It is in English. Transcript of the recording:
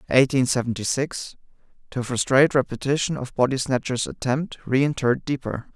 1876. To frustrate repetition of body snatchers' attempt, reinterred deeper.